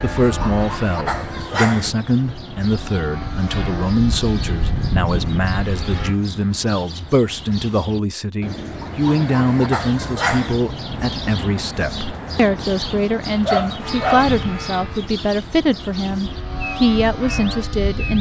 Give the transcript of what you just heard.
The first wall fell, then the second and the third, until the Roman soldiers, now as mad as the Jews themselves, burst into the holy city, hewing down the defenseless people at every step. Those greater engines which he flattered himself would be better fitted for him, he yet was interested in